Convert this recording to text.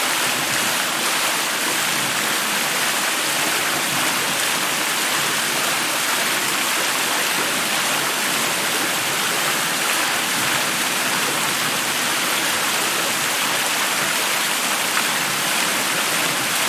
(no speech)